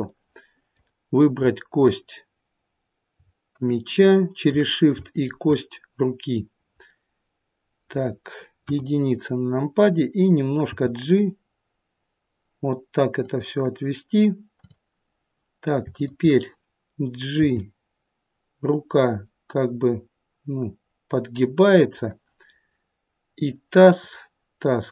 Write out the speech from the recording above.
выбрать кость мяча через Shift и кость руки. Так, единица на нампаде и немножко G. Вот так это все отвести. Так, теперь G, рука как бы подгибается. И таз